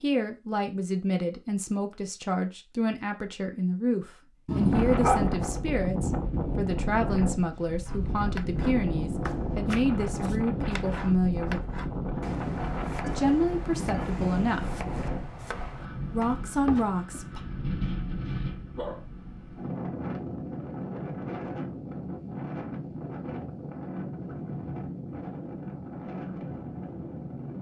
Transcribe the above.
Here, light was admitted and smoke discharged through an aperture in the roof. And here the scent of spirits, for the traveling smugglers who haunted the Pyrenees had made this rude people familiar with, generally perceptible enough. Rocks on rocks.